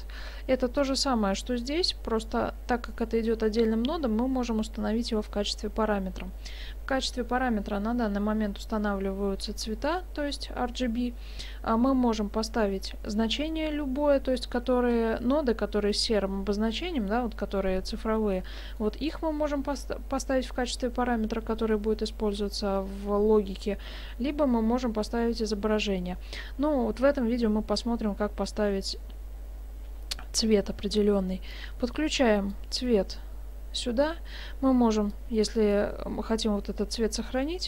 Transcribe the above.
Это то же самое, что здесь, просто так как это идет отдельным нодом, мы можем установить его в качестве параметра. В качестве параметра на данный момент устанавливаются цвета, то есть RGB. Мы можем поставить значение любое, то есть ноды, которые с серым обозначением, да, вот которые цифровые, вот их мы можем поставить в качестве параметра, который будет использоваться в логике, либо мы можем поставить изображение. Но вот в этом видео мы посмотрим, как поставить цвет определенный. Подключаем цвет сюда. Мы можем, если мы хотим вот этот цвет сохранить,